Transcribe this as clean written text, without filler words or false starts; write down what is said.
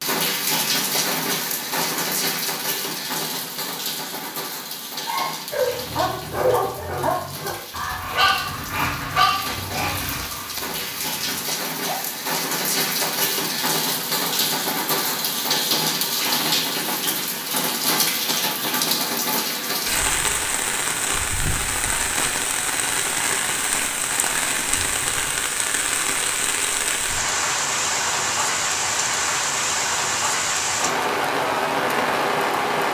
(no speech)